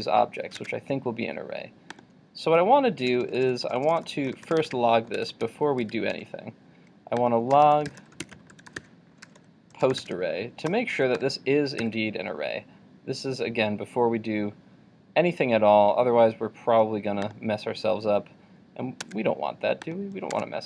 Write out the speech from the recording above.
objects, which I think will be an array. So what I want to do is I want to first log this before we do anything. I want to log post array to make sure that this is indeed an array. This is, again, before we do anything at all, otherwise we're probably going to mess ourselves up, and we don't want that, do we? We don't want to mess